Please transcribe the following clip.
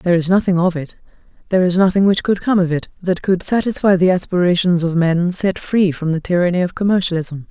There is nothing of it. There is nothing which could come of it that could satisfy the aspirations of men set free from the tyranny of commercialism.